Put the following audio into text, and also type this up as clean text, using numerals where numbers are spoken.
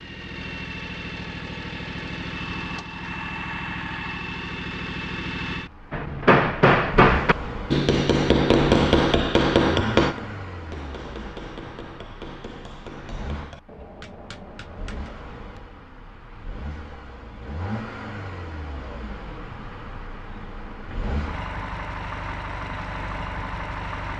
(no speech)